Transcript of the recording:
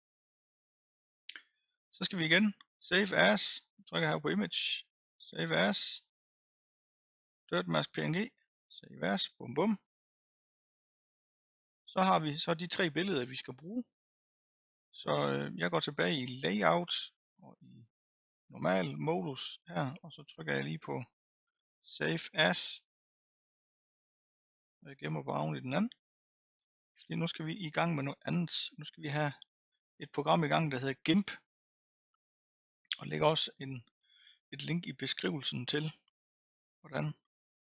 Så skal vi igen save as, trykker her på image, save as, dirtmask png, save as, bum bum. Så har vi så de 3 billeder, vi skal bruge. Så jeg går tilbage i layout og i normal modus her, og så trykker jeg lige på save as. Og jeg gemmer bare i den anden. Fordi nu skal vi i gang med noget andet. Nu skal vi have et program i gang, der hedder GIMP. Og lægger også et link i beskrivelsen til, hvordan